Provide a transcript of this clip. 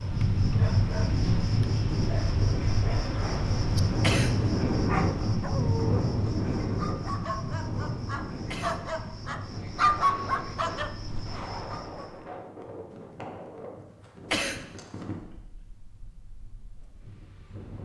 (no speech)